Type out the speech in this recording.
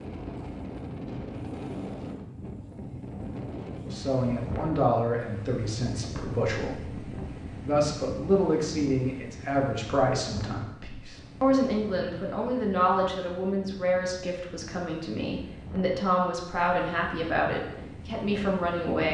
selling at $1.30 per bushel, thus but little exceeding its average price in time of peace. I was in England when only the knowledge that a woman's rarest gift was coming to me, and that Tom was proud and happy about it, kept me from running away.